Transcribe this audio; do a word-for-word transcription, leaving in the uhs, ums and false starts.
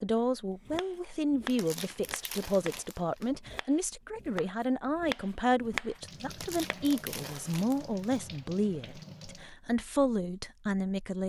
The doors were well within view of the fixed deposits department, and Mister Gregory had an eye compared with which that of an eagle was more or less bleared, and followed animically